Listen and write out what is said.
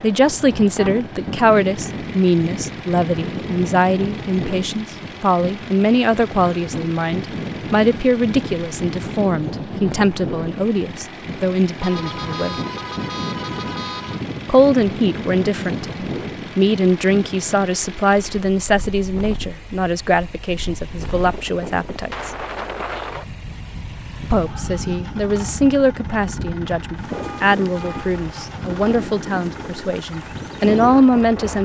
They justly considered that cowardice, meanness, levity, anxiety, impatience, folly, and many other qualities of the mind might appear ridiculous and deformed, contemptible and odious, though independent of the will. Cold and heat were indifferent to him. Meat and drink he sought as supplies to the necessities of nature, not as gratifications of his voluptuous appetites. Pope, says he, there was a singular capacity in judgment, admirable prudence, a wonderful talent of persuasion, and in all momentous